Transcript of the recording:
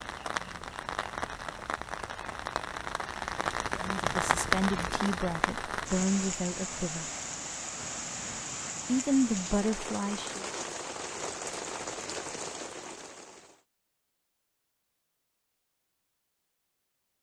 The suspended tea bracket burned without a quiver. Even the butterfly shape.